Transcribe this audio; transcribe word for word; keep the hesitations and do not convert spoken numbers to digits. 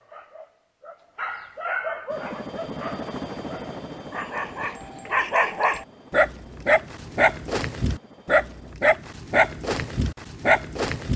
(no speech)